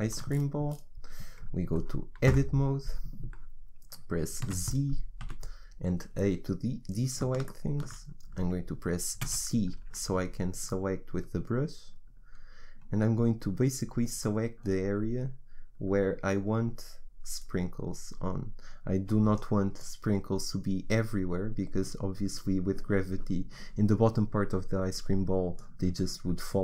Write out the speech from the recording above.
ice cream ball. We go to edit mode, press Z and A to deselect things. I'm going to press C so I can select with the brush, and I'm going to basically select the area where I want sprinkles on. I do not want sprinkles to be everywhere, because obviously with gravity in the bottom part of the ice cream ball they just would fall